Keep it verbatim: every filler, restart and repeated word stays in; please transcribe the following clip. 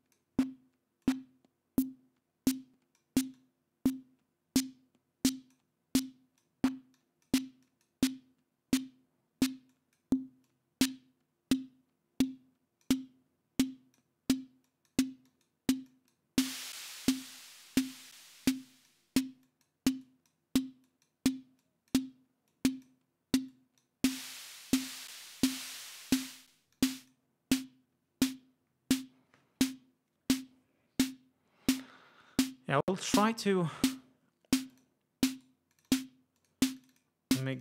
Yeah, we'll try to make